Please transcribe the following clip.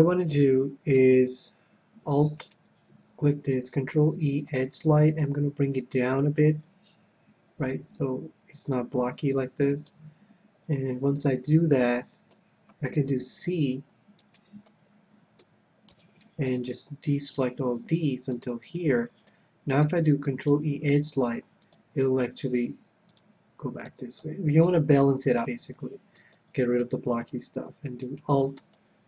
What I want to do is Alt click this, Control E edge light. I'm going to bring it down a bit, right, so it's not blocky like this. And once I do that, I can do C and just deselect all these until here. Now if I do Control E edge light, it'll actually go back this way. You want to balance it out basically. Get rid of the blocky stuff and do Alt